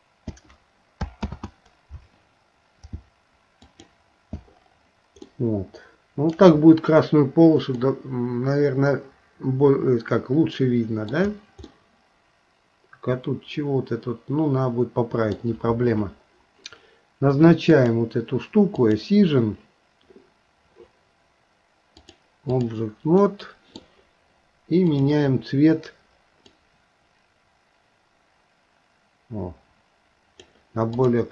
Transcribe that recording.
Вот. Вот так будет красную полосу, наверное, как лучше видно, да? А тут чего-то тут, ну, надо будет поправить, не проблема. Назначаем вот эту штуку, Excision, Object Mode, и меняем цвет. На более